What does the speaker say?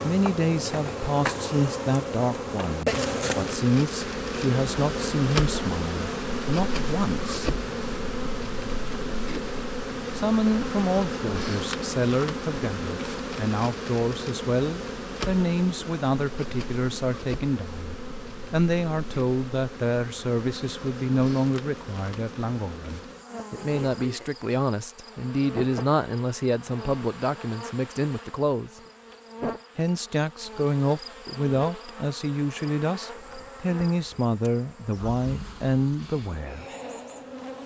Many days have passed since that dark one, but since she has not seen him smile, not once. Salmon from all quarters cellar have gathered, and outdoors as well their names with other particulars are taken down, and they are told that their services will be no longer required at Llangorren. It may not be strictly honest. Indeed, it is not unless he had some public documents mixed in with the clothes. Hence Jack's going off without, as he usually does, telling his mother the why and the where.